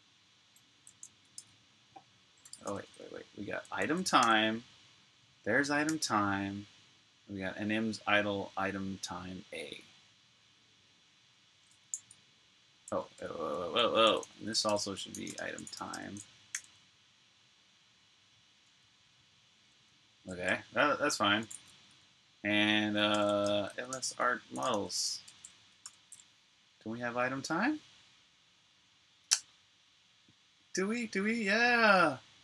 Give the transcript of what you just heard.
Oh, wait. We got item time. There's item time. We got NM's idle item time A. Oh. And this also should be item time. Okay, that's fine. And LS art models. Can we have item time? Do we? Yeah.